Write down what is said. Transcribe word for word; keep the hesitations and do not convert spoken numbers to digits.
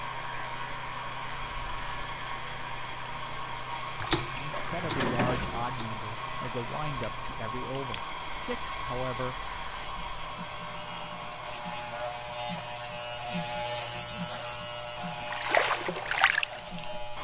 Incredibly large odd number as a wind-up to every over. Six, however,